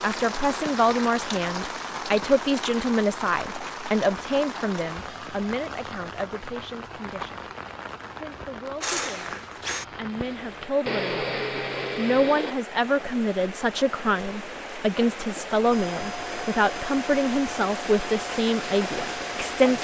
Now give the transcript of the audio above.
After pressing Valdemar's hand, I took these gentlemen aside, and obtained from them a minute account of the patient's condition. Since the world began, and men have killed one another, no one has ever committed such a crime against his fellow man without comforting himself with this same idea.